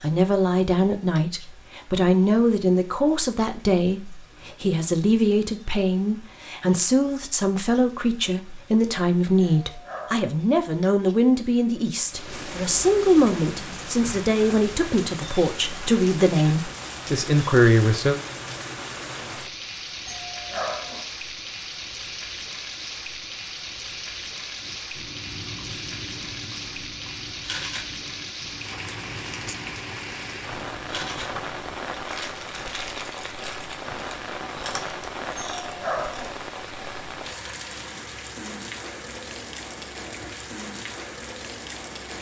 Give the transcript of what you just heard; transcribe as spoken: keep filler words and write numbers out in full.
I never lie down at night, but I know that in the course of that day he has alleviated pain and soothed some fellow creature in the time of need. I have never known the wind to be in the east for a single moment since the day when he took me to the porch to read the name. This inquiry was so...